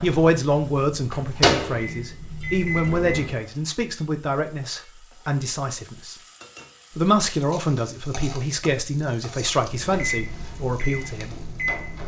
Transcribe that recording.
He avoids long words and complicated phrases, even when well educated, and speaks them with directness and decisiveness. But the muscular often does it for the people he scarcely knows if they strike his fancy or appeal to him.